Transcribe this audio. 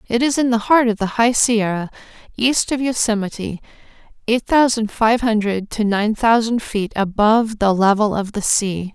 It is in the heart of the High Sierra, east of Yosemite, 8,500 to 9,000 feet above the level of the sea.